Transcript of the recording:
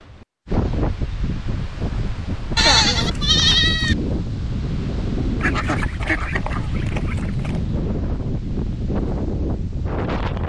(no speech)